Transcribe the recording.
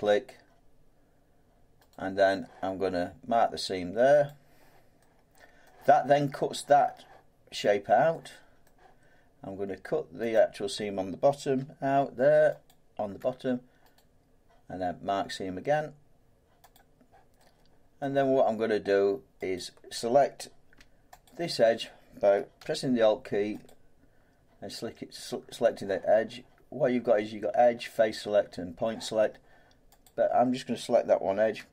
click, and then I'm going to mark the seam there. That then cuts that shape out. I'm going to cut the actual seam on the bottom out there, on the bottom, and then mark seam again. And then what I'm going to do is select this edge by pressing the Alt key and selecting the edge. What you've got is you've got edge, face select and point select, but I'm just going to select that one edge